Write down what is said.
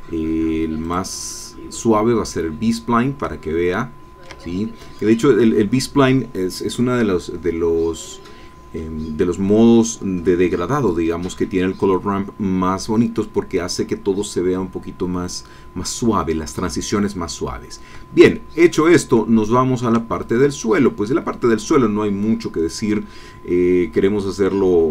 El más suave va a ser el B-Spline, para que vea, ¿sí? De hecho, el B-Spline es uno de los modos de degradado, digamos, que tiene el color ramp más bonitos, porque hace que todo se vea un poquito más suave, las transiciones más suaves. Bien, hecho esto, nos vamos a la parte del suelo. Pues en la parte del suelo no hay mucho que decir. Queremos hacerlo